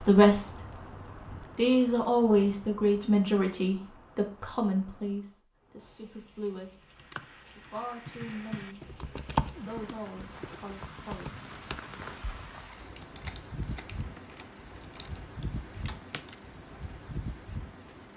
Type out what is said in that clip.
The rest, these are always the great majority, the commonplace, the superfluous, the far too many. Those always call it folly.